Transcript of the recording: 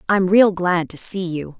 I'm real glad to see you.